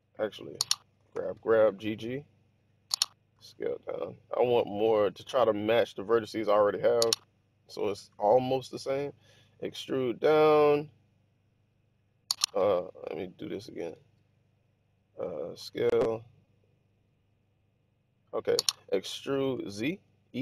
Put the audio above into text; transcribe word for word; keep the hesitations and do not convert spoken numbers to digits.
Actually, grab, grab, G G. Scale down. I want more to try to match the vertices I already have, so it's almost the same. Extrude down. Uh, let me do this again. Uh, scale. Okay, extrude Z.